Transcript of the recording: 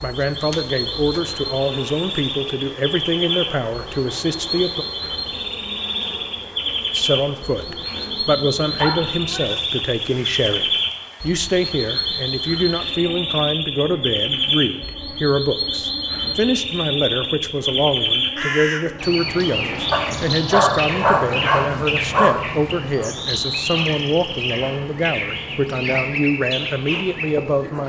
My grandfather gave orders to all his own people to do everything in their power to assist the set on foot, but was unable himself to take any share in it. You stay here, and if you do not feel inclined to go to bed, read. Here are books. Finished my letter, which was a long one, together with 2 or 3 others, and had just gone into bed when I heard a step overhead as of someone walking along the gallery, which I now knew ran immediately above my